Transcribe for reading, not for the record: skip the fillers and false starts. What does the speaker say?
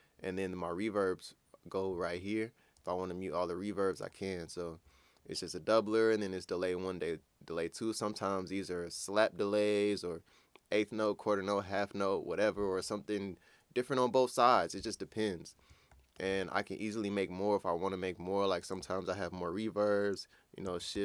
and then my reverbs go right here. If I want to mute all the reverbs, I can. So it's just a doubler, and then it's delay 1, delay 2. Sometimes these are slap delays or 1/8 note, 1/4 note, 1/2 note, whatever, or something different on both sides. It just depends. And I can easily make more if I want to make more. Like sometimes I have more reverbs, you know, shift